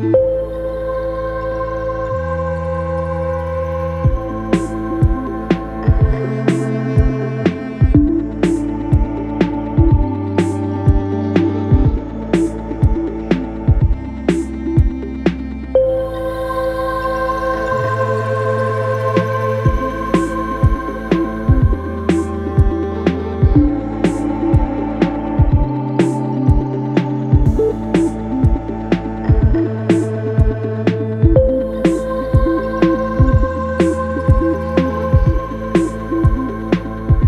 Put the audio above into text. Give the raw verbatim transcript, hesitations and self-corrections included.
(no speech)